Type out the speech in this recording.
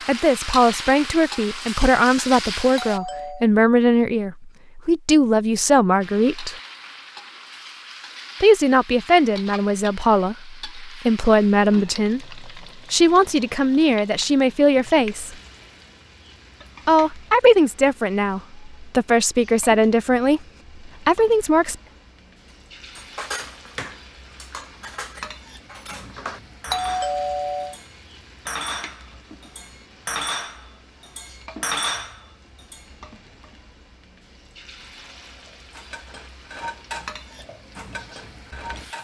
At this, Paula sprang to her feet and put her arms about the poor girl and murmured in her ear, "We do love you so, Marguerite." "Please do not be offended, Mademoiselle Paula," implored Madame Boutin. "She wants you to come near that she may feel your face." "Oh, everything's different now," the first speaker said indifferently. "Everything's more expensive."